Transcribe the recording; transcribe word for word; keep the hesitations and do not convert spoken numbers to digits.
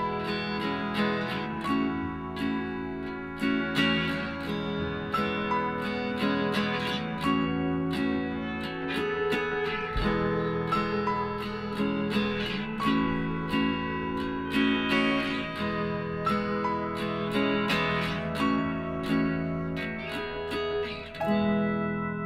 (no speech)